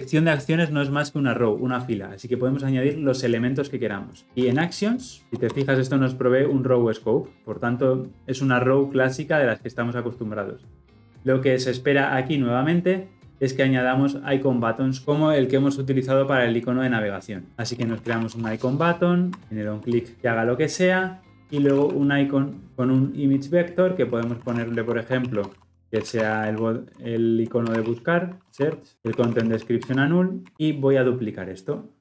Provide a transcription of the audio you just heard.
sección de acciones no es más que una row, una fila, así que podemos añadir los elementos que queramos. Y en Actions, si te fijas, esto nos provee un row scope, por tanto es una row clásica de las que estamos acostumbrados. Lo que se espera aquí nuevamente es que añadamos icon buttons como el que hemos utilizado para el icono de navegación. Así que nos creamos un icon button, en el onClick que haga lo que sea, y luego un icon con un image vector que podemos ponerle, por ejemplo, que sea el icono de buscar, search, el content description a null, y voy a duplicar esto.